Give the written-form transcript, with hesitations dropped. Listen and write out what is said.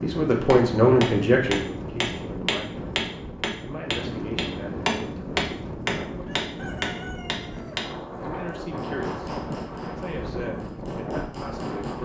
These were the points known in conjecture with the case in my investigation method. I'm interested and curious. As I have said,